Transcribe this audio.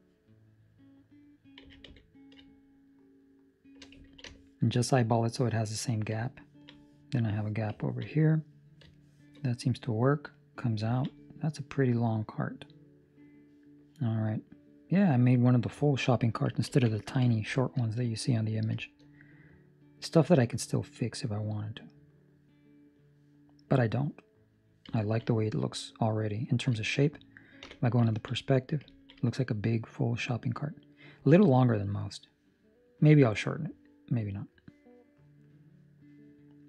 And just eyeball it so it has the same gap. Then I have a gap over here. That seems to work. Comes out. That's a pretty long cart. Alright. Yeah, I made one of the full shopping carts instead of the tiny short ones that you see on the image. Stuff that I can still fix if I wanted to. But I don't. I like the way it looks already in terms of shape. If I go into the perspective, it looks like a big full shopping cart. A little longer than most. Maybe I'll shorten it. Maybe not.